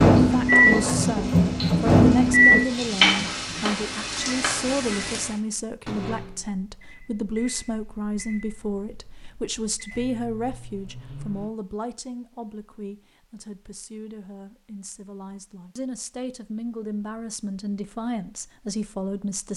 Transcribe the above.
In fact, it was so, for at the next bend in the lane, Maggie actually saw the little semicircular black tent with the blue smoke rising before it, which was to be her refuge from all the blighting obloquy that had pursued her in civilized life. He was in a state of mingled embarrassment and defiance as he followed Mr.